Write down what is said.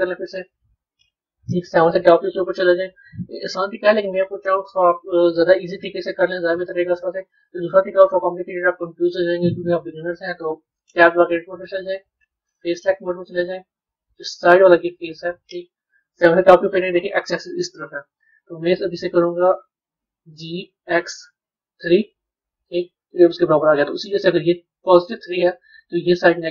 करने पे से 7 तक टॉपिक के ऊपर चले जाए। आसान तरीका है लेकिन मैं आपको चाहूँ तो आप ज्यादा इजी तरीके से कर लें, ज्यादा बेहतर रहेगा उसका से। तो दूसरा तरीका उसका कॉम्प्लिकेटेड आप कंफ्यूज हो जाएंगे क्योंकि आप बिगिनर्स हैं। तो टैब वाला मोड में चले जाए, फेस ट्रैक मोड में चले जाए, साइड वाला की फेस है ठीक 7 टॉपिक पे देखिए एक्स एक्सिस इस तरफ है। तो मैं अभी से करूंगा GX3 ठीक, ये उसके बराबर आ गया। तो उसी जैसे अगर ये +3 है तो ये साइड